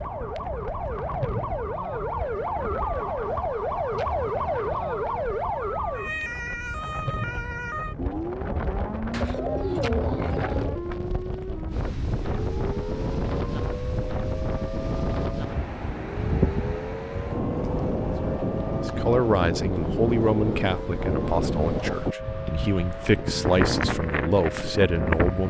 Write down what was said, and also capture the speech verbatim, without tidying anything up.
Color rising in Holy Roman Catholic and Apostolic Church, and hewing thick slices from the loaf, said an old woman.